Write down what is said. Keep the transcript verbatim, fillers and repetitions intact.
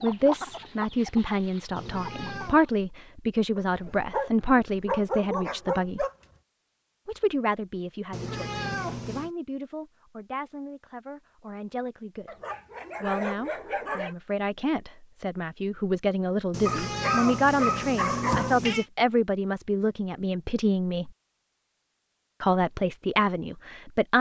With this, Matthew's companion stopped talking, partly because she was out of breath, and partly because they had reached the buggy. Which would you rather be if you had the choice? Divinely beautiful, or dazzlingly clever, or angelically good? Well now, I'm afraid I can't, said Matthew, who was getting a little dizzy. When we got on the train, I felt as if everybody must be looking at me and pitying me. Call that place the Avenue, but